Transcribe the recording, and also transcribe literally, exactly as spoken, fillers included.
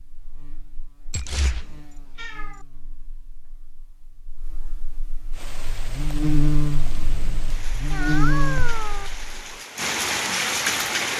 (no speech)